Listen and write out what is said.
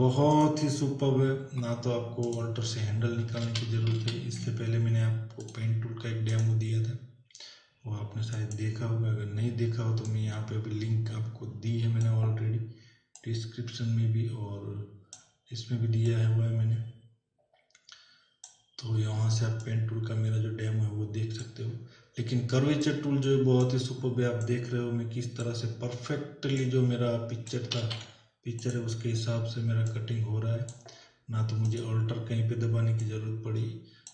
बहुत ही सुपर्ब। ना तो आपको वाटर से हैंडल निकालने की ज़रूरत है। इससे पहले मैंने आपको पेंट टूल का एक डेमो दिया था, वो आपने शायद देखा होगा। अगर नहीं देखा हो तो मैं यहाँ पे अभी लिंक आपको दी है मैंने ऑलरेडी, डिस्क्रिप्शन में भी और इसमें भी दिया हुआ है मैंने। तो यहाँ से आप पेंट टूल का मेरा जो डेमो है वो देख सकते हो। लेकिन कर्वेचर टूल जो है बहुत ही सुपर्ब है। आप देख रहे हो मैं किस तरह से परफेक्टली जो मेरा पिक्चर है उसके हिसाब से मेरा कटिंग हो रहा है। ना तो मुझे अल्टर कहीं पे दबाने की ज़रूरत पड़ी,